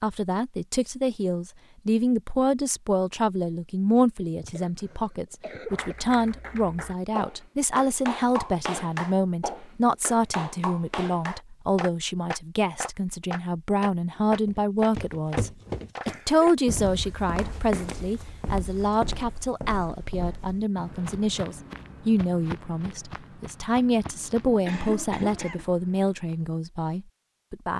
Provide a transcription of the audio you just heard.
After that they took to their heels, leaving the poor despoiled traveller looking mournfully at his empty pockets, which were turned wrong side out. Miss Allison held Betty's hand a moment, not certain to whom it belonged, although she might have guessed, considering how brown and hardened by work it was. "I told you so," she cried, presently, as a large capital L appeared under Malcolm's initials. "You know you promised. There's time yet to slip away and post that letter before the mail train goes by." But bad